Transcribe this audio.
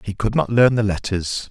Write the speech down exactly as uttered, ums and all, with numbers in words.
He could not learn the letters.